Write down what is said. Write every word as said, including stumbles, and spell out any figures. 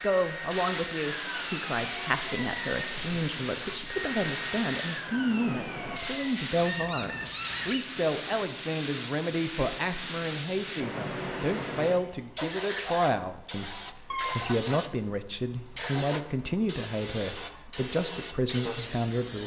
Go along with you, he cried, casting at her a strange look which she could not understand, and at the same moment pulling the bell hard. We sell Alexander's remedy for asthma and hay fever. Don't fail to give it a trial. If he had not been wretched, he might have continued to hate her, but just at present he found her